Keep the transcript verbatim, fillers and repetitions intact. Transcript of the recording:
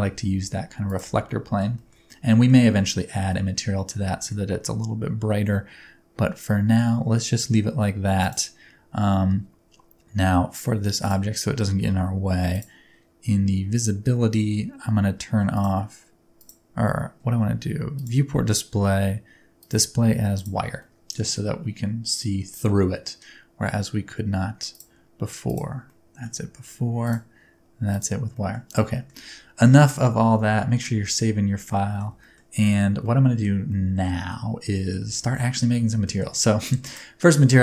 I like to use that kind of reflector plane. And we may eventually add a material to that so that it's a little bit brighter. But for now, let's just leave it like that. Um, now for this object, so it doesn't get in our way, in the visibility, I'm going to turn off, or what I want to do, viewport display, display as wire, just so that we can see through it, whereas we could not before. That's it before, and that's it with wire. Okay, enough of all that. Make sure you're saving your file. And what I'm going to do now is start actually making some material. So first material